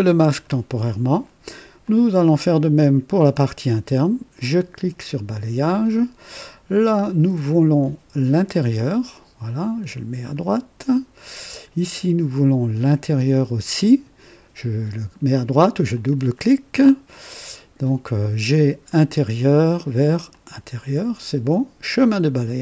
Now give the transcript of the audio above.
le masque temporairement. Nous allons faire de même pour la partie interne. Je clique sur balayage. Là, nous voulons l'intérieur. Voilà, je le mets à droite. Ici, nous voulons l'intérieur aussi. Je le mets à droite, je double-clique. Donc, j'ai intérieur vers intérieur, c'est bon. Chemin de balayage.